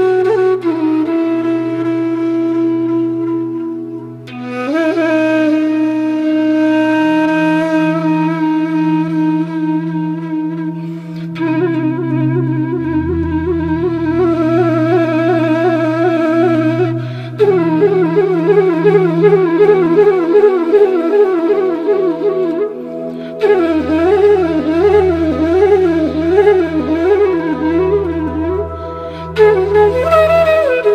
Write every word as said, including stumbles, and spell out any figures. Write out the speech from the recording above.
(no speech)